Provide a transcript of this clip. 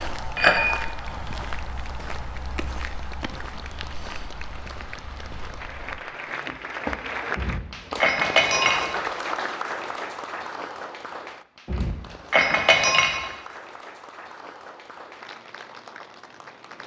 (no speech)